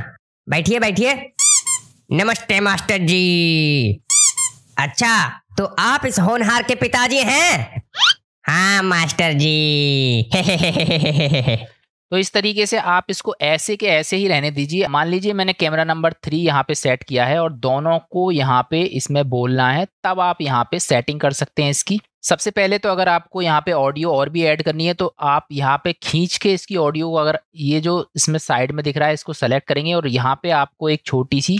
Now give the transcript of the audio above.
बैठिए बैठिए। नमस्ते मास्टर जी। अच्छा, तो आप इस होनहार के पिताजी हैं? हाँ मास्टर जी। तो इस तरीके से आप इसको ऐसे के ऐसे ही रहने दीजिए। मान लीजिए मैंने कैमरा नंबर 3 यहाँ पे सेट किया है और दोनों को यहाँ पे इसमें बोलना है, तब आप यहाँ पे सेटिंग कर सकते हैं इसकी। सबसे पहले तो अगर आपको यहाँ पे ऑडियो और भी ऐड करनी है तो आप यहाँ पे खींच के इसकी ऑडियो, अगर ये जो इसमें साइड में दिख रहा है इसको सेलेक्ट करेंगे और यहाँ पे आपको एक छोटी सी